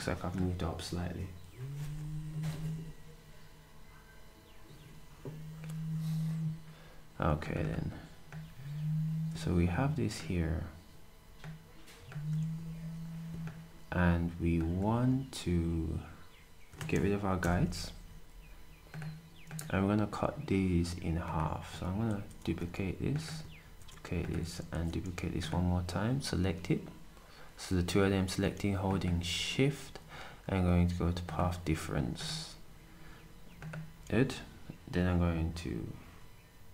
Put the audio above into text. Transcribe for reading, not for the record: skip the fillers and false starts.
Looks like I've moved up slightly. Okay then. So we have this here. And we want to get rid of our guides. I'm going to cut these in half. So I'm going to duplicate this, and duplicate this one more time. Select it. So the two of them selecting, holding shift. I'm going to go to path difference. Then I'm going to